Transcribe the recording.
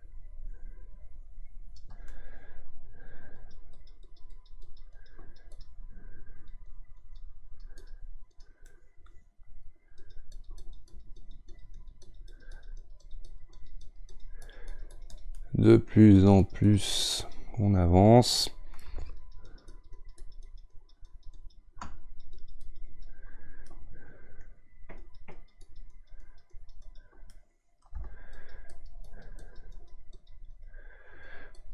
De plus en plus on avance.